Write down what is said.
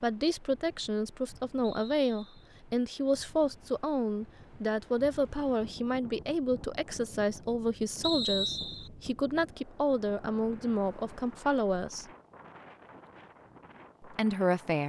But these protections proved of no avail, and he was forced to own that whatever power he might be able to exercise over his soldiers, he could not keep order among the mob of camp followers. And her affair.